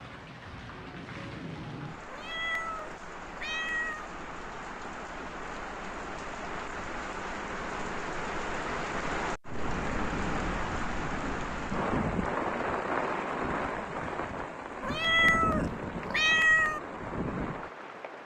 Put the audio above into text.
(no speech)